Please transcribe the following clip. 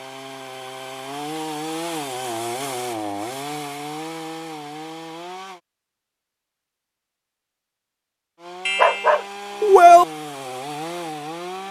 Well...